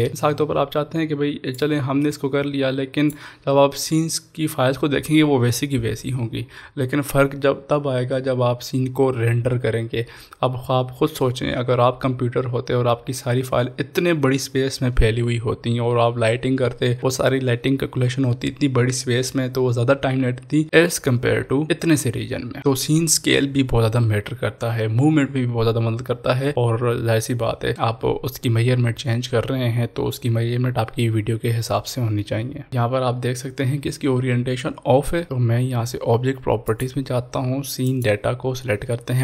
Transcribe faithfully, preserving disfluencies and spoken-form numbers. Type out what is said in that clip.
मिसाल के तौर पर आप चाहते हैं कि भाई चलें हमने इसको कर लिया, लेकिन जब आप सीन्स की फाइल्स को देखेंगे वो वैसी की वैसी होंगी, लेकिन फ़र्क जब तब आएगा जब आप सीन को रेंडर करेंगे। अब आप ख़ुद सोचें, अगर आप कंप्यूटर होते और आपकी सारी फाइल इतने बड़ी स्पेस में फैली हुई होती और आप लाइटिंग करते, वो सारी लाइटिंग कैलकुलेशन होती इतनी बड़ी स्पेस में, तो वो ज़्यादा टाइम लेती एज़ कम्पेयर टू इतने से रीजन में। तो सीन स्केल भी बहुत ज़्यादा मैटर करता है, मूवमेंट भी बहुत ज़्यादा मदद करता है, और जाहिर सी बात है आप उसकी मेजरमेंट चेंज कर रहे हैं तो उसकी मेजरमेंट आपकी वीडियो के हिसाब से होनी चाहिए। यहाँ पर आप देख सकते हैं कि इसकी ओरिएंटेशन ऑफ है, तो मैं यहाँ से ऑब्जेक्ट प्रॉपर्टीज में जाता हूँ, सीन डाटा को सिलेक्ट करते हैं,